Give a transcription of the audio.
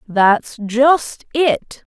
That's just it.